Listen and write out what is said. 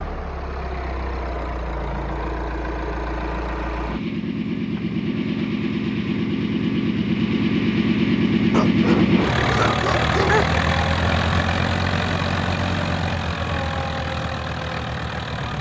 (no speech)